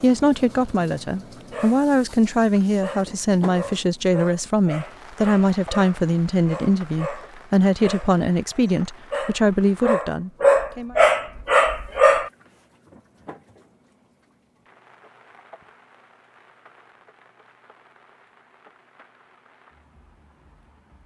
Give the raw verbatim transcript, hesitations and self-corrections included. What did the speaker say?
He has not yet got my letter, and while I was contriving here how to send my officious gaoleress from me, that I might have time for the intended interview, and had hit upon an expedient, which I believe would have done, came I...